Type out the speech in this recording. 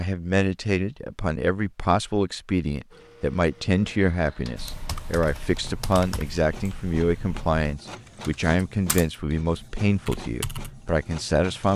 I have meditated upon every possible expedient that might tend to your happiness, ere I fixed upon exacting from you a compliance which I am convinced will be most painful to you, but I can satisfy